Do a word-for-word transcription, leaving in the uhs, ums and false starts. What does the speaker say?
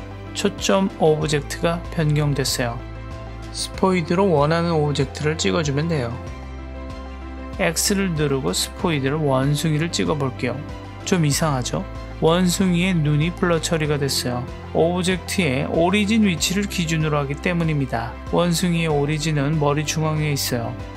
초점 오브젝트가 변경됐어요. 스포이드로 원하는 오브젝트를 찍어주면 돼요. X를 누르고 스포이드로 원숭이를 찍어 볼게요. 좀 이상하죠? 원숭이의 눈이 블러 처리가 됐어요. 오브젝트의 오리진 위치를 기준으로 하기 때문입니다. 원숭이의 오리진은 머리 중앙에 있어요.